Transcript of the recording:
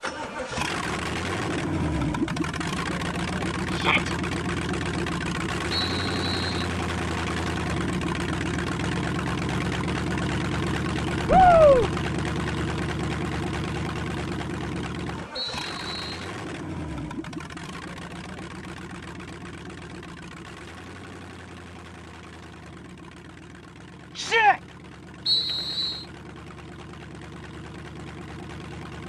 Shit!